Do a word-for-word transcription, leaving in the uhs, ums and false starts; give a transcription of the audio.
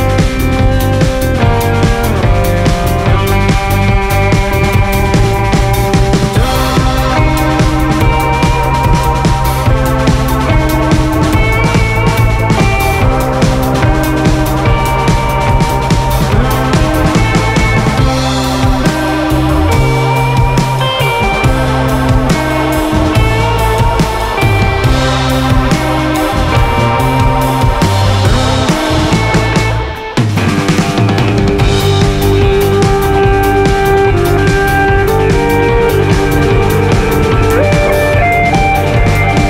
(no speech)